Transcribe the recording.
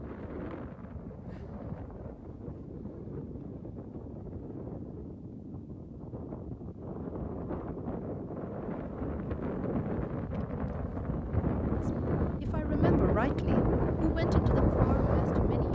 If I remember rightly, who went into the Far West many